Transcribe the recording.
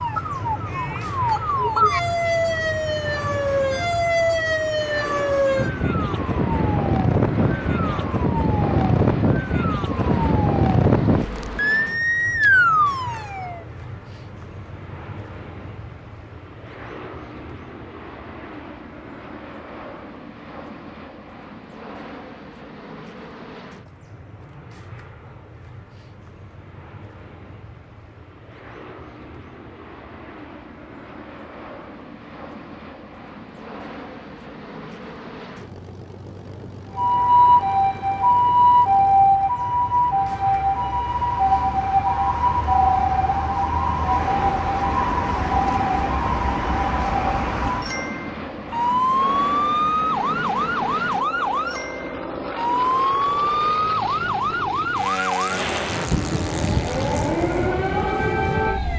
(no speech)